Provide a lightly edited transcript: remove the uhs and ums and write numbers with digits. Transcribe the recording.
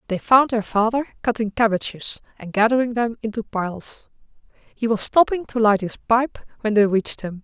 They found their father cutting cabbages and gathering them into piles. He was stopping to light his pipe when they reached him.